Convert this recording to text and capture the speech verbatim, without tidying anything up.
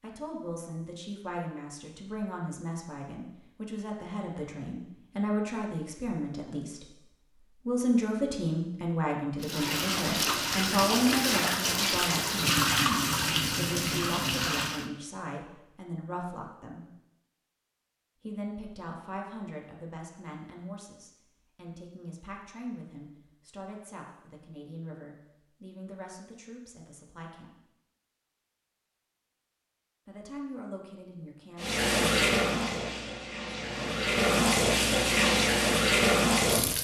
I told Wilson, the chief wagon master, to bring on his mess wagon, which was at the head of the train, and I would try the experiment at least. Wilson drove the team and wagon to the brink of the hill, and following my directions, he brought out two the which he locked the doors on each side, and then rough-locked them. He then picked out five hundred of the best men and horses, and taking his pack train with him, started south for the Canadian River, leaving the rest of the troops at the supply camp. By the time you are located in your camp,